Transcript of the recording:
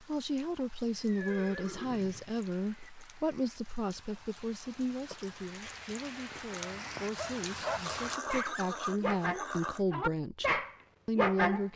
While she held her place in the world as high as ever, what was the prospect before Sydney Westerfield? Never before or since such a quick action had in Cold Branch. No longer